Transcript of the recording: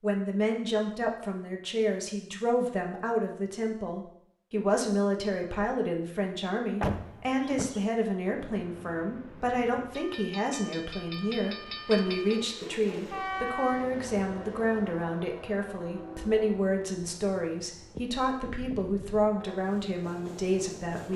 When the men jumped up from their chairs, he drove them out of the temple. He was a military pilot in the French army and is the head of an airplane firm, but I don't think he has an airplane here. When we reached the tree, the coroner examined the ground around it carefully. With many words and stories, he taught the people who thronged around him on the days of that week.